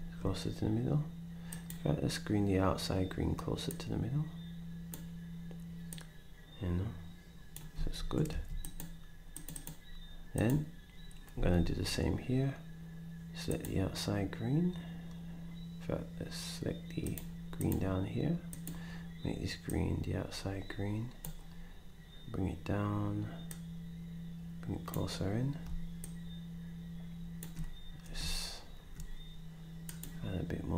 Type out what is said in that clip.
closer to the middle. Right, let's green the outside green closer to the middle. So it's good. Then I'm going to do the same here. Select the outside green. In fact, let's select the green down here. Make this green the outside green. Bring it down. Bring it closer in. Let's add a bit more